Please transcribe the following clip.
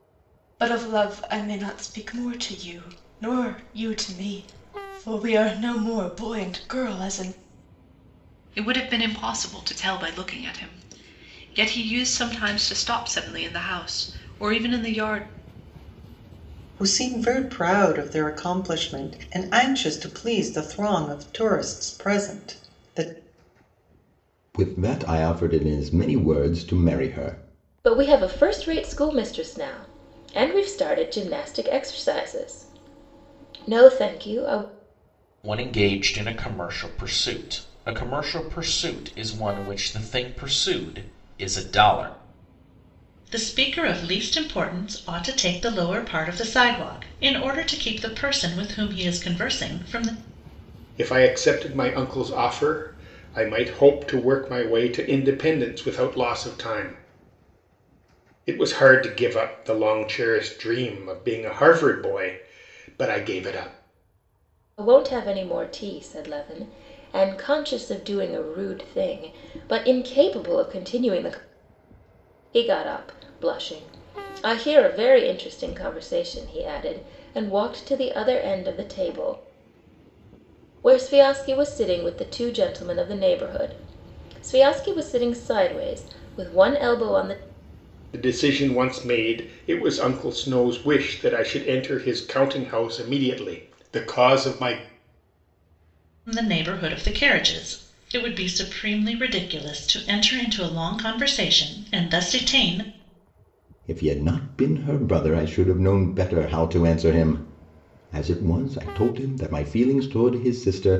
But of love I may not speak more to you, nor you to me, for we are no more boy and girl as in... It would have been impossible to tell by looking at him. Yet he used sometimes to stop suddenly in the house, or even in the yard, who seemed very proud of their accomplishment and anxious to please the throng of tourists present. With that I offered in as many words to marry her. But we have a first-rate schoolmistress now, and we've started gymnastic exercises. No, thank you. One engaged in a commercial pursuit. A commercial pursuit is one in which the thing pursued is $1. The speaker of least importance ought to take the lower part of the sidewalk in order to keep the person with whom he is conversing from the... If I accepted my uncle's offer, I might hope to work my way to independence without loss of time. It was hard to give up the long-cherished dream of being a Harvard boy, but I gave it up. I won't have any more tea, said Levin, and conscious of doing a rude thing, but incapable of continuing the... He got up, blushing. I hear a very interesting conversation, he added, and walked to the other end of the table, where Sviazhsky was sitting with the two gentlemen of the neighborhood. Sviazhsky was sitting sideways, with one elbow on the... The decision once made, it was Uncle Snow's wish that I should enter his counting house immediately. The cause of my... The neighborhood of the carriages. It would be supremely ridiculous to enter into a long conversation and thus detain... If he had not been her brother, I should have known better how to answer him. As it was, I told him that my feelings toward his sister